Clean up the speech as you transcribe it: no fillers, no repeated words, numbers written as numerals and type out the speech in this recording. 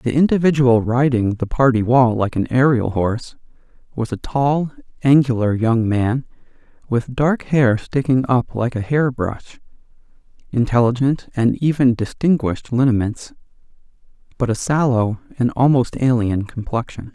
The individual riding the party wall like an aerial horse was a tall, angular young man with dark hair sticking up like a hairbrush, intelligent and even distinguished lineaments, but a sallow and almost alien complexion.